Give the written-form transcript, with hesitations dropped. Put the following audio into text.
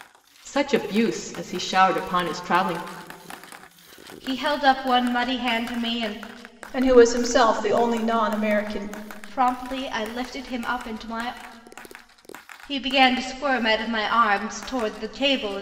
Such abuse as he showered upon his traveling. He held up one muddy hand to me and who was himself the only non-American. Promptly I lifted him up into my... He began to squirm out of my arms toward the table